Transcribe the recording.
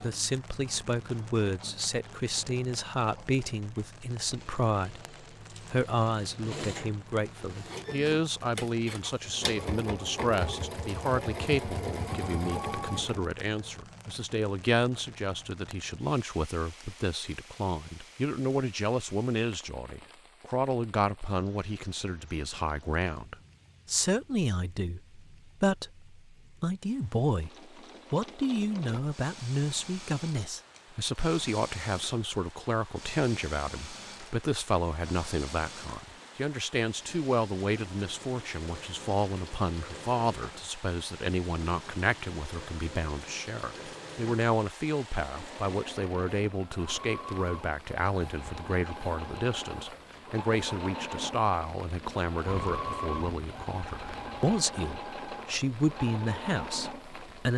The simply spoken words set Christina's heart beating with innocent pride. Her eyes looked at him gratefully. He is, I believe, in such a state of mental distress as to be hardly capable of giving me a considerate answer. Mrs. Dale again suggested that he should lunch with her, but this he declined. You don't know what a jealous woman is, Geordie. Caudle had got upon what he considered to be his high ground. Certainly I do. But, my dear boy, what do you know about nursery governess? I suppose he ought to have some sort of clerical tinge about him, but this fellow had nothing of that kind. He understands too well the weight of the misfortune which has fallen upon her father to suppose that anyone not connected with her can be bound to share it. They were now on a field path by which they were enabled to escape the road back to Allington for the greater part of the distance, and Grace had reached a stile and had clambered over it before Lily had caught her. Was ill. She would be in the house, and